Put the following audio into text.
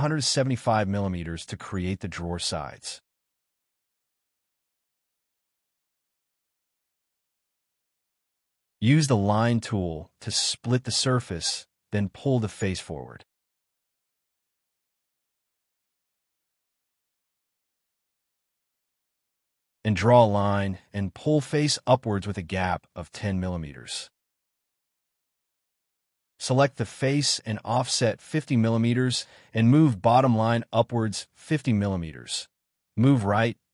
175 mm to create the drawer sides. Use the line tool to split the surface, then pull the face forward. And draw a line and pull face upwards with a gap of 10 mm. Select the face and offset 50 mm and move bottom line upwards 50 mm. Move right